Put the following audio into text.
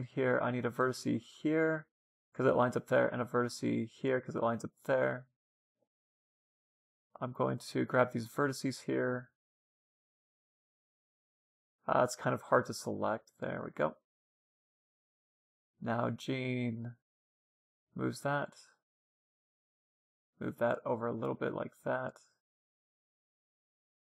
here, I need a vertice here because it lines up there, and a vertice here because it lines up there. I'm going to grab these vertices here. It's kind of hard to select. There we go. Now Gene moves that. Move that over a little bit like that.